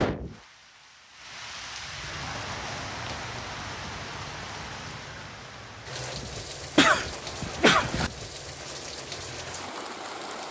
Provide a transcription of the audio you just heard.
(no speech)